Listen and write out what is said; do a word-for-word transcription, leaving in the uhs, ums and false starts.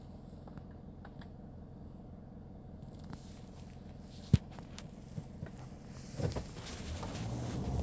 (no speech)